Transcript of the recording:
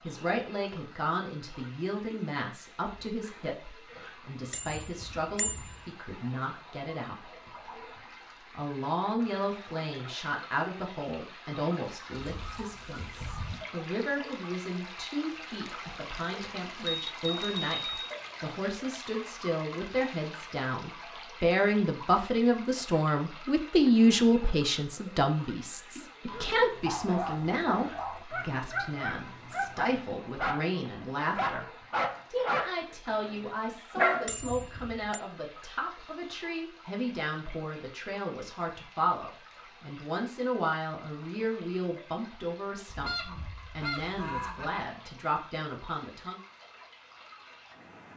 His right leg had gone into the yielding mass up to his hip, and despite his struggles, he could not get it out. A long yellow flame shot out of the hole and almost licked his face. The river had risen 2 feet at the Pine Camp Bridge overnight. The horses stood still with their heads down, bearing the buffeting of the storm with the usual patience of dumb beasts. "It can't be smoking now," gasped Nan, stifled with rain and laughter. "Didn't I tell you I saw the smoke coming out of the top of a tree?" Heavy downpour, the trail was hard to follow, and once in a while a rear wheel bumped over a stump, and Nan was glad to drop down upon the tongue.